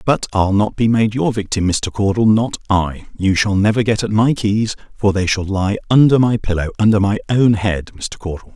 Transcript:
But I'll not be made your victim, Mr. Caudle, not I. You shall never get at my keys, for they shall lie under my pillow, under my own head, Mr. Caudle.